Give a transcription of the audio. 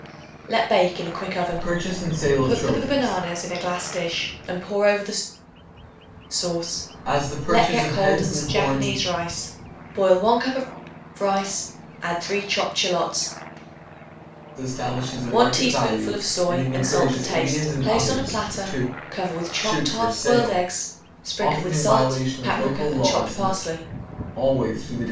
Let bake in a quick oven. Purchase and sale of Put the bananas in a glass dish and pour over the sauce. As the let get cold and some Japanese rice. Boil 1 cup of rice, add 3 chopped shallots. 1 teaspoonful of soy and salt to taste. Place on a platter, cover with chopped hard-boiled eggs, sprinkle with salt, paprika and chopped parsley. Always